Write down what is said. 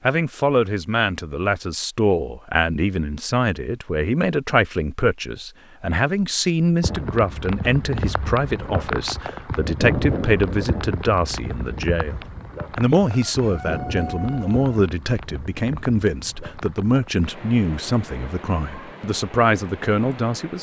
Having followed his man to the latter's store, and even inside it, where he made a trifling purchase, and having seen Mr. Grufton enter his private office, the detective paid a visit to Darcy in the jail. And the more he saw of that gentleman, the more the detective became convinced that the merchant knew something of the crime. To the surprise of the Colonel, Darcy was